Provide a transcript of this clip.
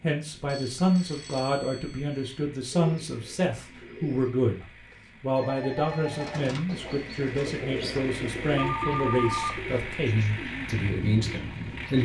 Hence, by the sons of God are to be understood the sons of Seth, who were good, while by the daughters of men, the Scripture designates those who sprang from the race of Cain. To be against them.